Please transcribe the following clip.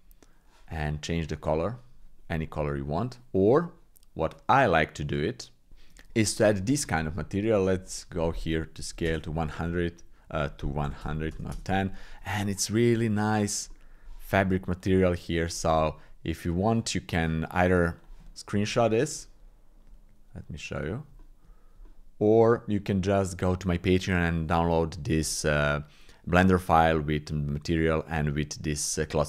and change the color, any color you want. Or what I like to do it is to add this kind of material. Let's go here to scale to 100, not 10, and it's really nice fabric material here. So if you want, you can either screenshot this, let me show you, or you can just go to my Patreon and download this Blender file with material and with this cloth